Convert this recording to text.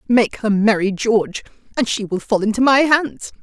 Make her marry George, and she will fall into my hands.